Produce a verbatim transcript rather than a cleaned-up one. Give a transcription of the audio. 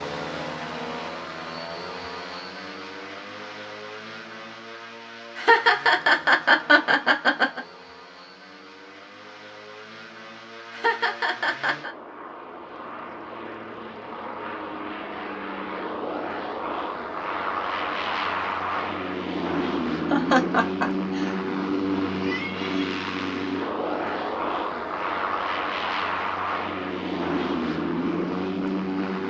(no speech)